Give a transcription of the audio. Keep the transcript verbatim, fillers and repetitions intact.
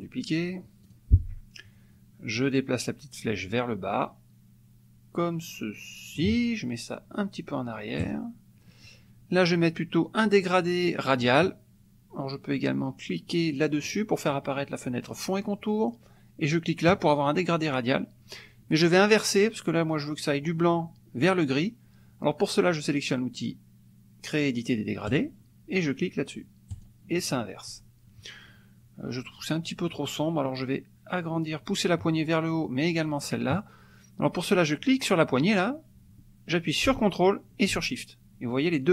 du piqué. Je déplace la petite flèche vers le bas, comme ceci. Je mets ça un petit peu en arrière. Là, je vais mettre plutôt un dégradé radial. Alors, je peux également cliquer là-dessus pour faire apparaître la fenêtre fond et contour. Et je clique là pour avoir un dégradé radial. Mais je vais inverser, parce que là, moi, je veux que ça aille du blanc vers le gris. Alors, pour cela, je sélectionne l'outil Créer, éditer des dégradés. Et je clique là-dessus. Et ça inverse. Euh, je trouve que c'est un petit peu trop sombre, alors je vais agrandir, pousser la poignée vers le haut, mais également celle-là. Alors pour cela, je clique sur la poignée là, j'appuie sur contrôle et sur shift. Et vous voyez les deux